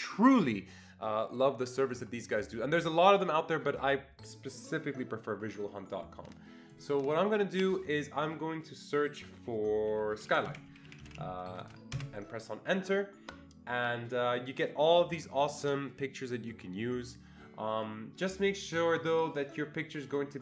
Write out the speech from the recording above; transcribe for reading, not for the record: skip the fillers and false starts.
truly love the service that these guys do. And there's a lot of them out there, but I specifically prefer visualhunt.com. So what I'm going to do is I'm going to search for Skyline and press on enter. And you get all of these awesome pictures that you can use. Just make sure though that your picture is going to